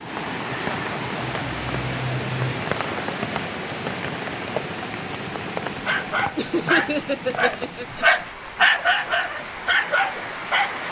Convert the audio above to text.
(no speech)